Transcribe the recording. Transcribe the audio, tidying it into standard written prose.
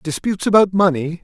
Disputes about money